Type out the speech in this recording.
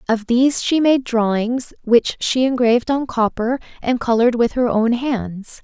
Of these she made drawings, which she engraved on copper and colored with her own hands.